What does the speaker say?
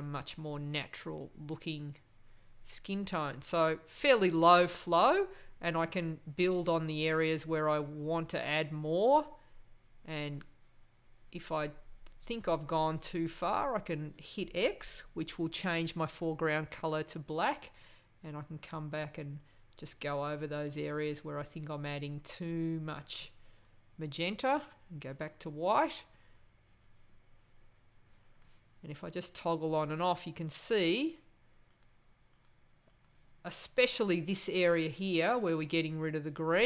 a much more natural looking skin tone. So fairly low flow, and I can build on the areas where I want to add more. And if I think I've gone too far, I can hit X, which will change my foreground color to black, and I can come back and just go over those areas where I think I'm adding too much magenta and go back to white. And if I just toggle on and off, you can see, especially this area here where we're getting rid of the green,